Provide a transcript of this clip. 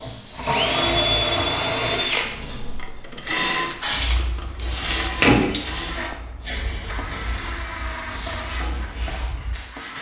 (no speech)